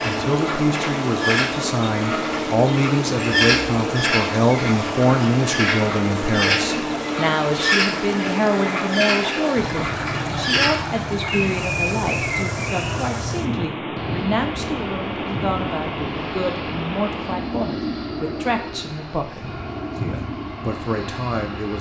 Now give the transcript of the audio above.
Until the peace treaty was ready to sign, all meetings of the Great Conference were held in the Foreign Ministry building in Paris. Now, as she had been the heroine of a moral story book, she ought at this period of her life to have begun quite simply, renounced the world and gone about doing good in a mortified bonnet, with tracts in her pocket. Yeah, but for a time it was